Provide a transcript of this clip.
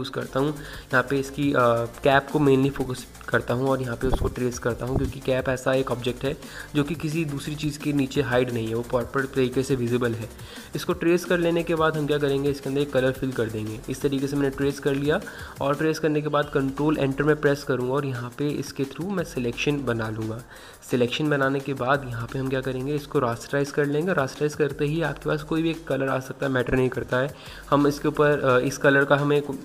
Use करता हूँ। यहाँ पे इसकी कैप को मेनली फोकस करता हूँ और यहाँ पे उसको ट्रेस करता हूँ, क्योंकि कैप ऐसा एक ऑब्जेक्ट है जो कि किसी दूसरी चीज़ के नीचे हाइड नहीं है, वो प्रॉपर तरीके से विजिबल है। इसको ट्रेस कर लेने के बाद हम क्या करेंगे, इसके अंदर एक कलर फिल कर देंगे। इस तरीके से मैंने ट्रेस कर लिया और ट्रेस करने के बाद कंट्रोल एंटर में प्रेस करूँगा और यहाँ पे इसके थ्रू मैं सिलेक्शन बना लूँगा। सिलेक्शन बनाने के बाद यहाँ पे हम क्या करेंगे, इसको रास्टराइज कर लेंगे। रास्टराइज करते ही आपके पास कोई भी एक कलर आ सकता है, मैटर नहीं करता है। हम इसके ऊपर इस कलर का हमें